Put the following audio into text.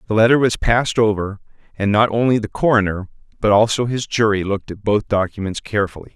The letter was passed over, and not only the coroner, but also his jury looked at both documents carefully.